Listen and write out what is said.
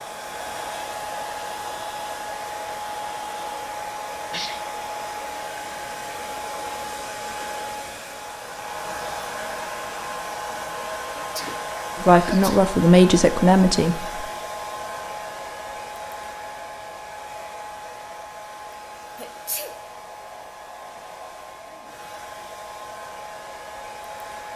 Not ruffle the Major's equanimity.